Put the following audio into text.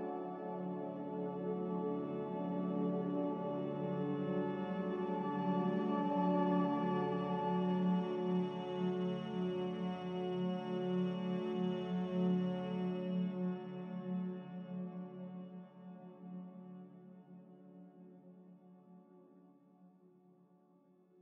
(no speech)